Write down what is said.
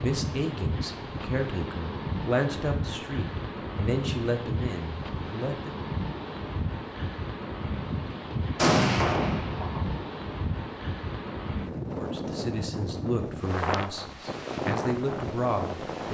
Miss Aiken's caretaker glanced up the street, and then she let them in and led them. Of course, the citizens looked for their houses. As they looked abroad,